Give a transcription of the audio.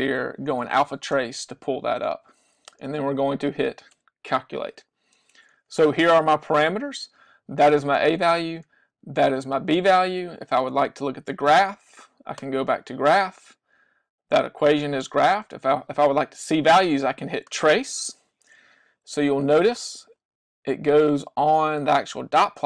here, go in Alpha Trace to pull that up. And then we're going to hit Calculate. So here are my parameters. That is my A value. That is my B value. If I would like to look at the graph, I can go back to Graph. That equation is graphed. If I would like to see values, I can hit Trace. So you'll notice it goes on the actual dot plot.